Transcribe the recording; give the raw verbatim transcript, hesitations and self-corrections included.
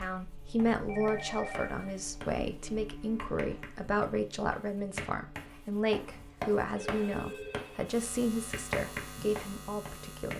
town, he met Lord Chelford on his way to make inquiry about Rachel at Redmond's farm, and Lake, who, as we know, had just seen his sister, gave him all particulars.